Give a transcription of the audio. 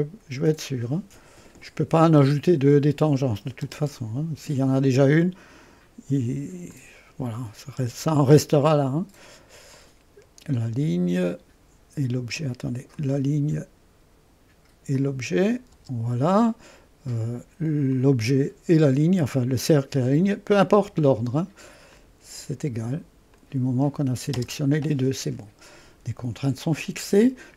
Je veux être sûr. Hein. Je ne peux pas en ajouter des tangences de toute façon. Hein. S'il y en a déjà une, voilà, ça en restera là. Hein. La ligne et l'objet, attendez, la ligne et l'objet, voilà. L'objet et la ligne, enfin le cercle et la ligne, peu importe l'ordre, hein. C'est égal. Du moment qu'on a sélectionné les deux, c'est bon. Les contraintes sont fixées.